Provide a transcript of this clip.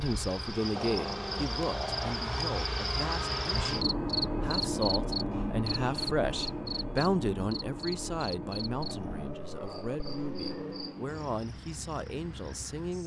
himself within the gate. He looked, and beheld a vast ocean, half salt and half fresh, bounded on every side by mountain ranges of red ruby, whereon he saw angels singing